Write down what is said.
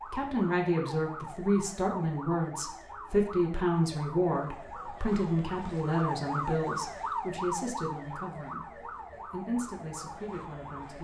Captain Maggie observed the 3 startling words, £50 reward, printed in capital letters on the bills, which he assisted in recovering, and instantly secreted one of them to